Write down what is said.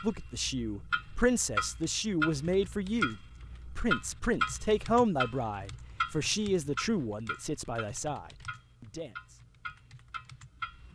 Look at the shoe. Princess, the shoe was made for you. Prince, prince, take home thy bride, for she is the true one that sits by thy side. Dance.